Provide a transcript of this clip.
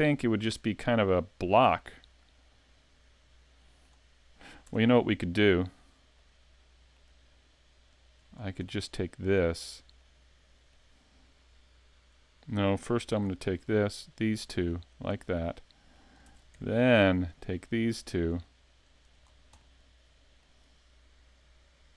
think it would just be kind of a block. Well, you know what we could do? I could just take this. No, first I'm going to take these two, like that. Then take these two.